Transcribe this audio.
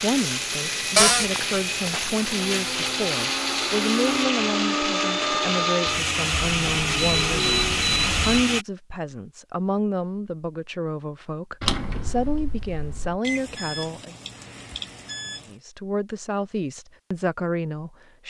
demonstrate this had occurred some 20 years before, was a movement among the peasants to emigrate to some unknown warm region. Hundreds of peasants, among them the Bogocharovo folk, suddenly began selling their cattle toward the southeast. Zakharino